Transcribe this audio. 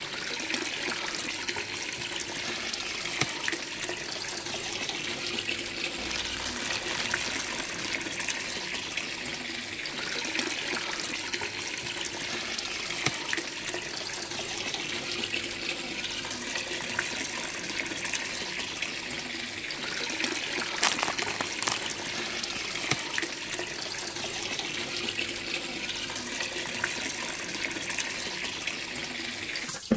(no speech)